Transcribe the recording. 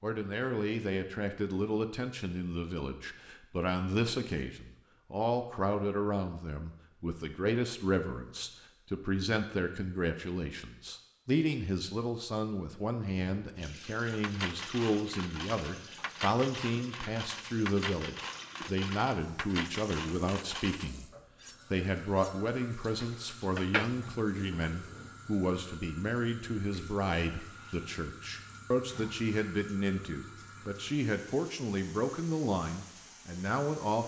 Ordinarily they attracted little attention in the village, but on this occasion all crowded around them with the greatest reverence to present their congratulations. Leading his little son with one hand and carrying his tools in the other, Valentine passed through the village. They nodded to each other without speaking. They had brought wedding presents for the young clergyman who was to be married to his bride, the church. That she had bitten into, but she had fortunately broken the line, and now went off